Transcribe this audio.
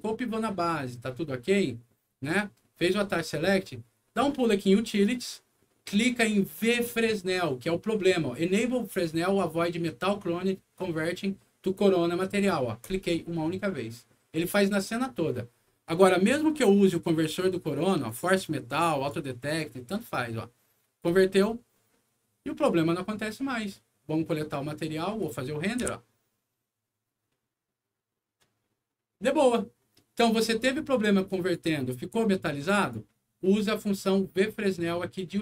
for pivô na base, tá tudo ok, né? Fez o Attach Select, dá um pulo aqui em Utilities, clica em V-Fresnel, que é o problema, ó. Enable Fresnel Avoid Metal Clone Converting to Corona Material, ó. Cliquei uma única vez. Ele faz na cena toda. Agora, mesmo que eu use o conversor do Corona, ó, Force Metal, Auto Detect, tanto faz, ó. Converteu e o problema não acontece mais. Vamos coletar o material, vou fazer o render, ó. De boa. Então, você teve problema convertendo, ficou metalizado? Usa a função V-Fresnel aqui de